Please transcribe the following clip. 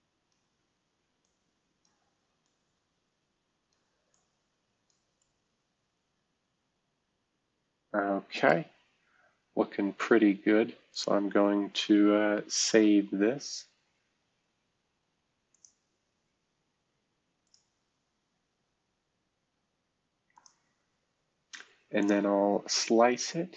Okay, looking pretty good. So I'm going to save this. And then I'll slice it.